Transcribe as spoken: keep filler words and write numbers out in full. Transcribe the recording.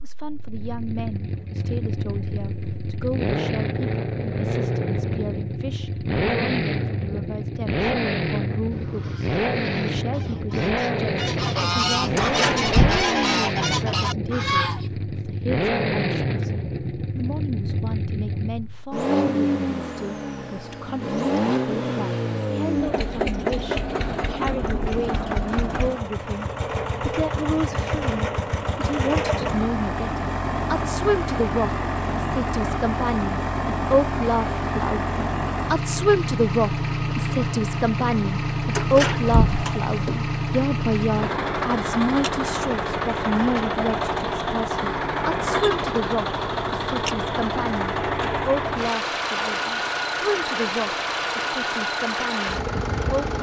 was fun for the young men, his tale is told here, to go with the shell people in assistance, spearing fish and drawing them from the river's depths upon rude hooks. And the shell people didn't suggest that he rather was representative of the hillside landscapes. The morning was one to make men far happier than yesterday, most confident and full of life. Hello to find Wish, to carry her away to her new home with him. But there arose a feeling that he wanted to know her better. "I'd swim to the rock," he said to his companion, and Oak laughed loudly. "I'd swim to the rock," he said to his companion, and Oak laughed loudly. Yard by yard, Ab's mighty strokes brought him nearer the edge of the escarpment. "I'd swim to the rock," he said to his companion, and Oak laughed loudly. "Swim to the rock," he said to his companion, and Oak